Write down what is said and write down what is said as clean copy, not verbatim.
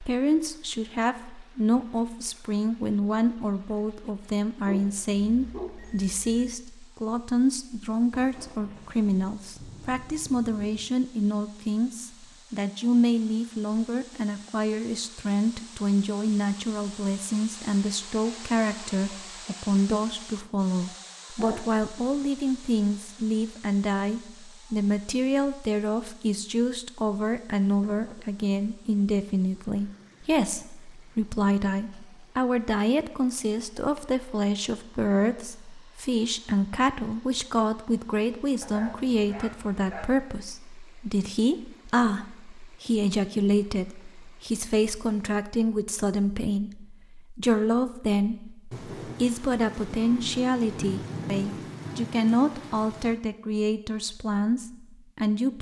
Parents should have no offspring when one or both of them are insane, diseased, gluttons, drunkards, or criminals. Practice moderation in all things, that you may live longer and acquire strength to enjoy natural blessings and bestow character upon those to follow. But while all living things live and die, the material thereof is used over and over again indefinitely. Yes, replied I. Our diet consists of the flesh of birds, fish, and cattle, which God with great wisdom created for that purpose. Did he? Ah, he ejaculated, his face contracting with sudden pain. Your love, then, is but a potentiality. You cannot alter the Creator's plans, and you